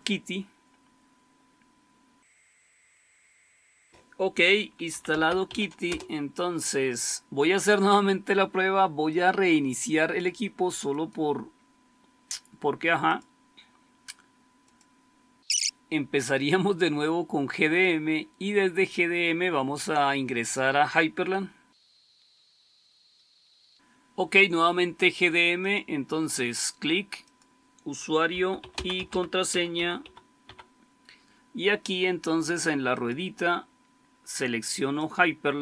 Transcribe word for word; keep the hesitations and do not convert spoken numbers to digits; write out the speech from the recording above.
Kitty. Ok, instalado Kitty, entonces voy a hacer nuevamente la prueba, voy a reiniciar el equipo solo por, porque ajá, empezaríamos de nuevo con G D M y desde G D M vamos a ingresar a Hyperland. Ok, nuevamente G D M, entonces clic, usuario y contraseña y aquí entonces en la ruedita selecciono Hyperland.